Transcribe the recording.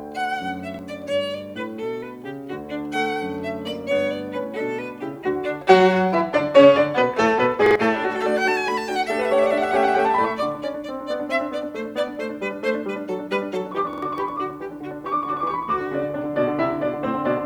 (no speech)